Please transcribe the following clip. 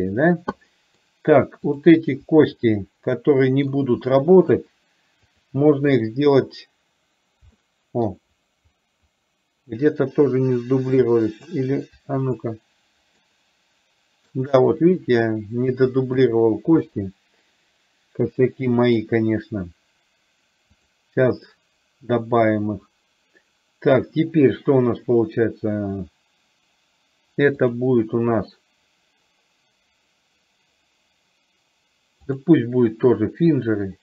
Да? Так, вот эти кости, которые не будут работать, можно их сделать... О, где-то тоже не сдублировались. Или, а ну-ка. Да, вот видите, я не додублировал кости. Косяки мои, конечно. Сейчас добавим их. Так, теперь что у нас получается? Это будет у нас... Да пусть будет тоже финджеры.